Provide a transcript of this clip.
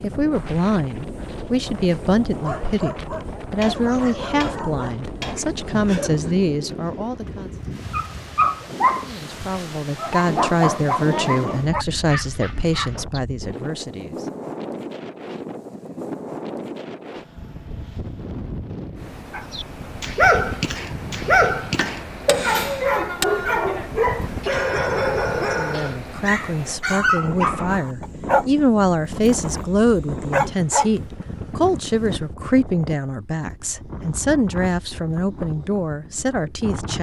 If we were blind, we should be abundantly pitied. But as we're only half blind, such comments as these are all the consequences. It's probable that God tries their virtue and exercises their patience by these adversities. Crackling, sparkling wood fire, even while our faces glowed with the intense heat. Cold shivers were creeping down our backs, and sudden drafts from an opening door set our teeth chattering.